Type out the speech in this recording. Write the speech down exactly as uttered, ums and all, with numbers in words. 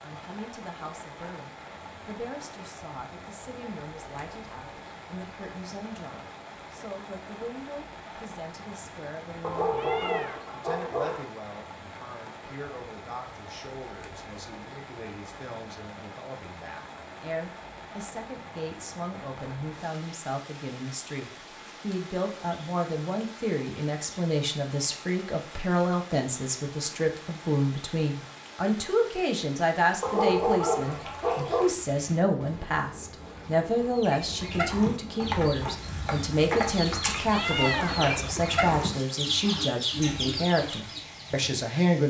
On coming to the house of Burghley, the barrister saw that the sitting room was lighted up and the curtains undrawn, so that the window presented a square of illuminated light. Lieutenant Leffingwell, in turn, peered over the doctor's shoulders as he manipulated his films in a lithography vat. Ere the second gate swung open, he found himself again in the street. He had built up more than one theory in explanation of this freak of parallel fences with the strip of boom between. On two occasions I've asked the day policeman, and he says no one passed. Nevertheless, she continued to keep boarders, and to make attempts to captivate the hearts of such bachelors as she judged weak in character. Fresh as a hand grenade.